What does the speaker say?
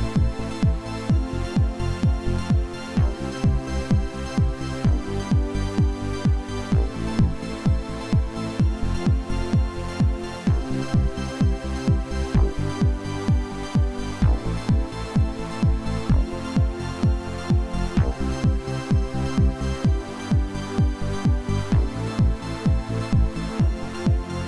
(no speech)